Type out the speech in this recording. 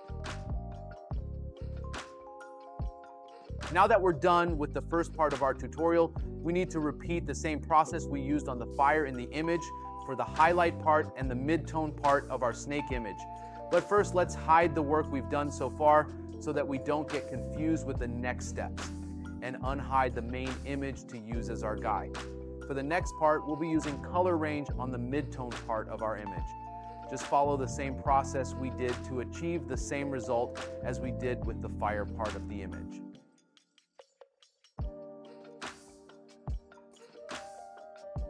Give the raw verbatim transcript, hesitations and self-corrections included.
Now that we're done with the first part of our tutorial, we need to repeat the same process we used on the fire in the image for the highlight part and the mid-tone part of our snake image. But first, let's hide the work we've done so far so that we don't get confused with the next steps, and unhide the main image to use as our guide. For the next part, we'll be using color range on the mid-tone part of our image. Just follow the same process we did to achieve the same result as we did with the fire part of the image.